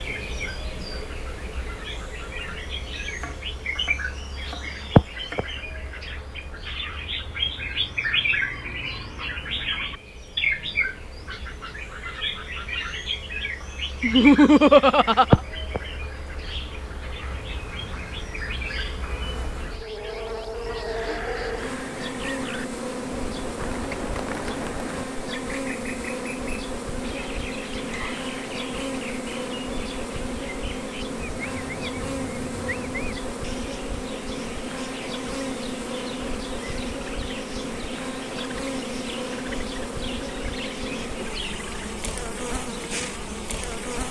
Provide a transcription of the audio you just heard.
(no speech)